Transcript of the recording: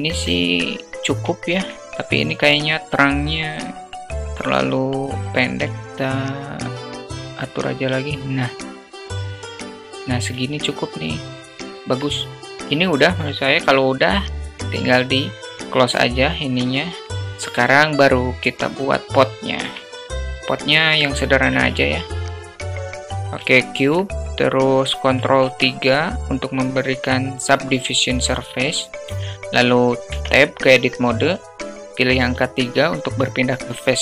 Ini sih cukup ya, tapi ini kayaknya terangnya terlalu pendek. Kita atur aja lagi. Nah segini cukup nih, bagus. Ini udah menurut saya. Kalau udah tinggal di close aja ininya. Sekarang baru kita buat potnya yang sederhana aja ya. Pakai cube, terus Ctrl 3 untuk memberikan subdivision surface, lalu tab ke edit mode, pilih angka 3 untuk berpindah ke face